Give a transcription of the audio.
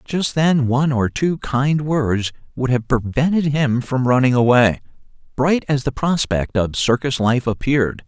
Just then 1 or 2 kind words would have prevented him from running away. Bright as the prospect of circus life appeared,